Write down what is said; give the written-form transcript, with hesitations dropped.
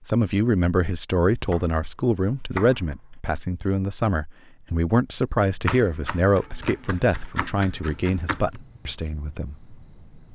Some of you remember his story told in our schoolroom to the regiment, passing through in the summer, and we weren't surprised to hear of his narrow escape from death from trying to regain his button. We're staying with him.